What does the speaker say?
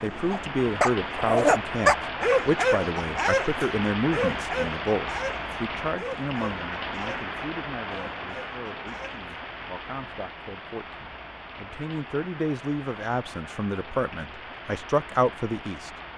They prove to be a herd of cows and calves, which, by the way, are quicker in their movements than the bulls. We charged in among them, and I concluded my range with a score of 18, while Comstock told 14. Obtaining 30 days' leave of absence from the department, I struck out for the east.